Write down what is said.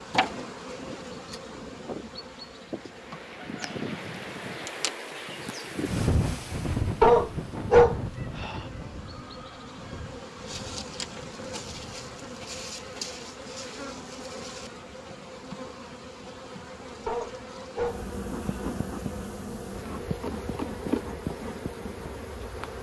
(no speech)